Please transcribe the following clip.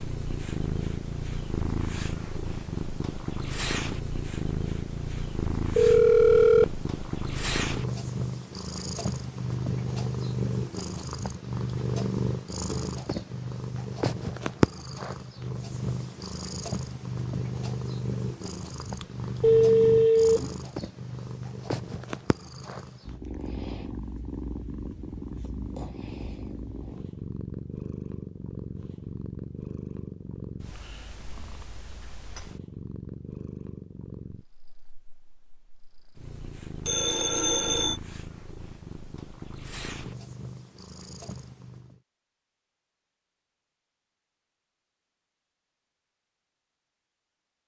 (no speech)